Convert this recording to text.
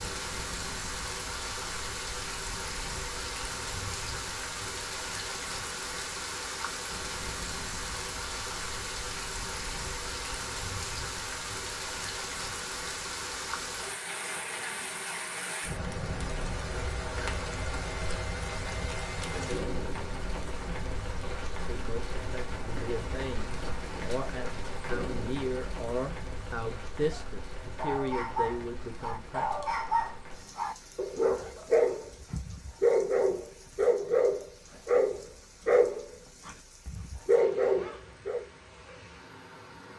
How distant the period they would become present.